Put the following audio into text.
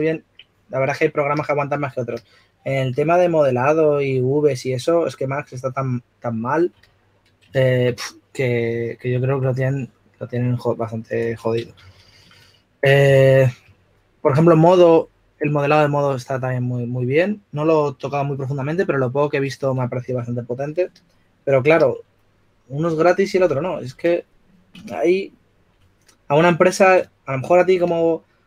bien. La verdad es que hay programas que aguantan más que otros. En el tema de modelado y Vs y eso, es que Max está tan mal que yo creo que lo tienen bastante jodido. Por ejemplo, el modelado de modo está también muy bien. No lo he tocado muy profundamente, pero lo poco que he visto me ha parecido bastante potente. Pero claro, uno es gratis y el otro no. Es que ahí a una empresa, a lo mejor a ti como